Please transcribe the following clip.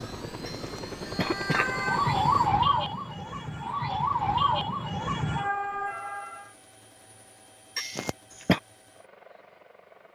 (no speech)